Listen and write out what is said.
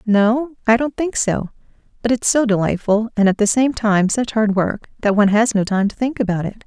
No, I don't think so. But it's so delightful and at the same time such hard work that one has no time to think about it.